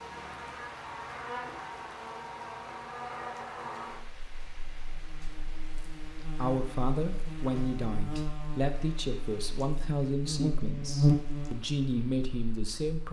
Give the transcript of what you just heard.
Our Father, when he died, left each of us 1,000 sequins. The genie made him the same